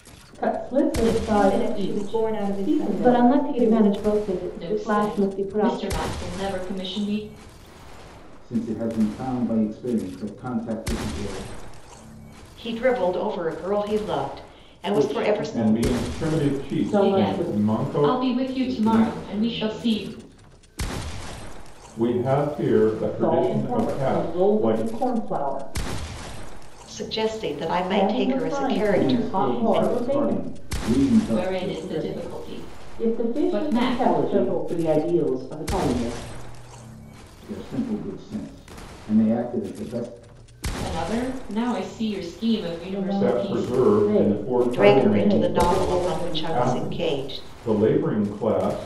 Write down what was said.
She was born out of his consent. But unless he could manage both visits, the slash must be put off. Mr. Max will never commission me. Since it has been found by experience that contact isn't real. He dribbled over a girl he loved and was forever and being a primitive chief. I'll be with you tomorrow, and we shall see. We have here a tradition of cats like cornflower, suggesting that I may take her as a character. Wherein is the difficulty? If the fish is intelligent for the ideals of the colonists, their simple good sense, and they acted as the best. Another? Now I see your scheme of universal peace. Drag her into the novel upon which I was engaged. The laboring class